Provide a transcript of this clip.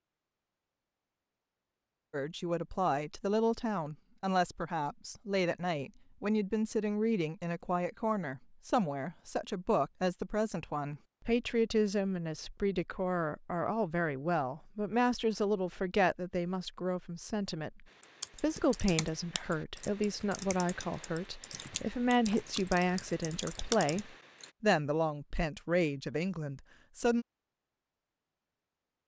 You would apply to the little town, unless perhaps, late at night, when you'd been sitting reading in a quiet corner, somewhere, such a book as the present one. Patriotism and esprit de corps are all very well, but masters a little forget that they must grow from sentiment. Physical pain doesn't hurt, at least not what I call hurt, if a man hits you by accident or play. Then the long-pent rage of England suddenly